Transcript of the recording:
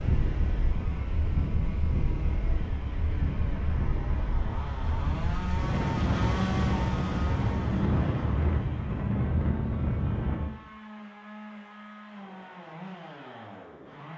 (no speech)